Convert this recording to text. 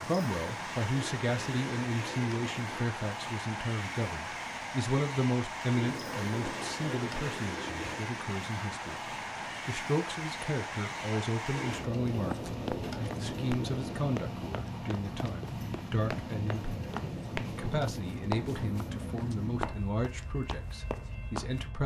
Cromwell, by whose sagacity and insinuation Fairfax was entirely governed, is one of the most eminent and most singular personages that occurs in history. The strokes of his character are as open and strongly marked as the schemes of his conduct were during the time, dark and impenetrable. Capacity enabled him to form the most enlarged projects. His enterprise